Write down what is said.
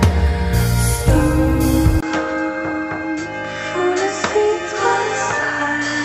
(no speech)